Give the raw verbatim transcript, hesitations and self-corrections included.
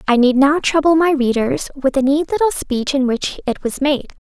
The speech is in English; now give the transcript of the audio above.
I need not trouble my readers with the neat little speech in which it was made.